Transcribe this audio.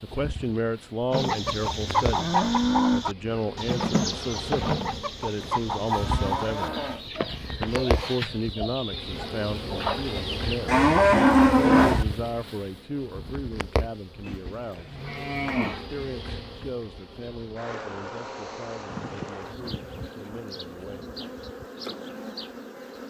The question merits long and careful study, but the general answer is so simple that it seems almost self-evident. The motive force in economics is found in the feeling of merit. The desire for a 2- or 3-room cabin can be aroused. Experience shows that family life and industrial qualities can be improved in many other ways.